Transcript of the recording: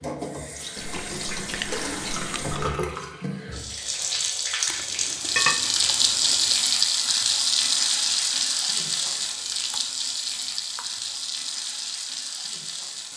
(no speech)